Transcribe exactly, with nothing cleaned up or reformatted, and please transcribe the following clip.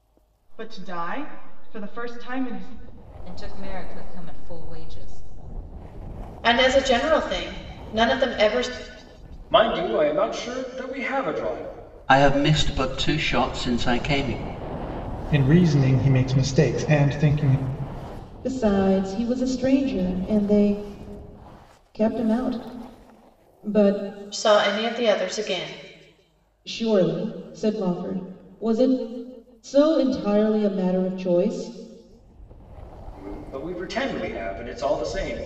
But to die? For the first time in his... And took Merrick with him at full wages. And as a general thing, none of them ever... Mind you, I am not sure that we have a drawing. I have missed but two shots since I came here. In reasoning, he makes mistakes, and thinking... Besides, he was a stranger, and they... kept him out. But... Saw any of the others again? Surely, said Crawford. Was it so entirely a matter of choice? But we pretend we have, and it's all the same.